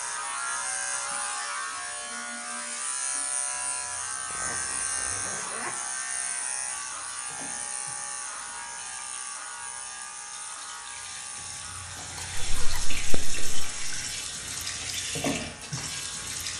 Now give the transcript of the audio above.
(no speech)